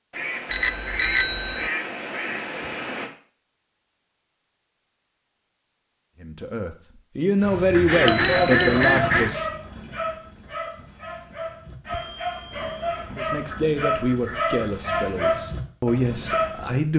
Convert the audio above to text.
him to earth. You know very well that the last was next day that we were careless fellows. Oh, yes, I do.